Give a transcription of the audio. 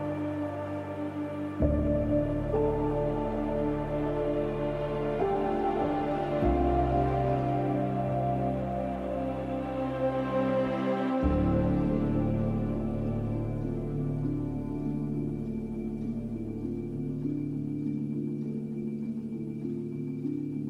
(no speech)